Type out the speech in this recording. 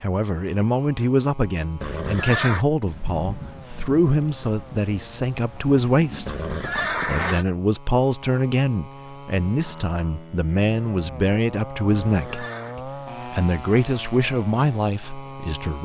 However, in a moment he was up again, and catching hold of Paul, threw him so that he sank up to his waist. But then it was Paul's turn again, and this time the man was buried up to his neck. And the greatest wish of my life is to